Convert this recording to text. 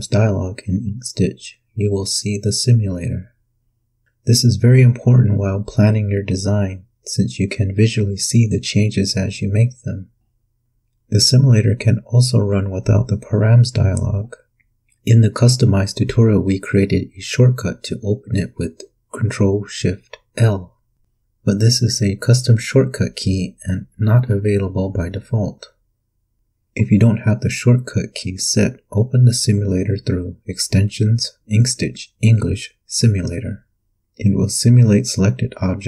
dialog in Inkstitch, you will see the simulator. This is very important while planning your design, since you can visually see the changes as you make them. The simulator can also run without the params dialog. In the customized tutorial, we created a shortcut to open it with Ctrl-Shift-L, but this is a custom shortcut key and not available by default. If you don't have the shortcut key set, open the simulator through Extensions, Inkstitch, English, Simulator. It will simulate selected objects